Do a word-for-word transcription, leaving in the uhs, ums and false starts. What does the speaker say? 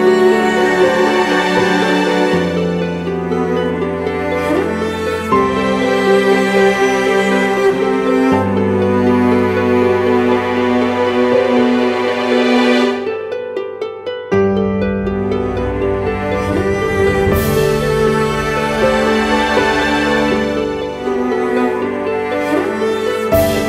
(no speech)